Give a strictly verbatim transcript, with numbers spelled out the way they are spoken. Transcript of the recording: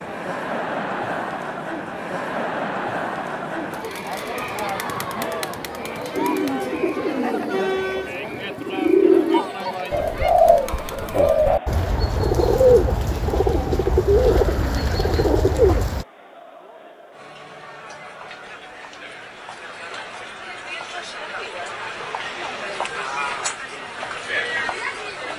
(no speech)